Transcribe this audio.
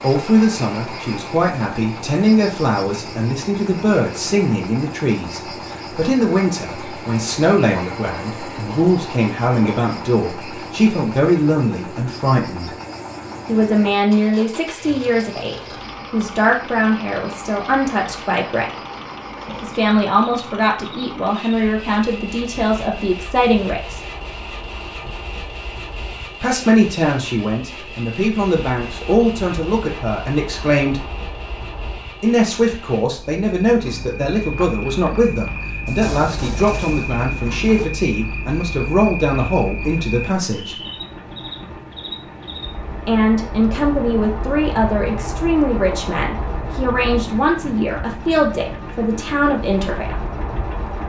All through the summer she was quite happy tending her flowers and listening to the birds singing in the trees. But in the winter, when snow lay on the ground and wolves came howling about the door, she felt very lonely and frightened. He was a man nearly 60 years of age, whose dark brown hair was still untouched by gray. His family almost forgot to eat while Henry recounted the details of the exciting race. Past many towns she went, and the people on the banks all turned to look at her and exclaimed. In their swift course, they never noticed that their little brother was not with them, and at last he dropped on the ground from sheer fatigue and must have rolled down the hole into the passage. And, in company with 3 other extremely rich men, he arranged once a year a field day for the town of Intervale.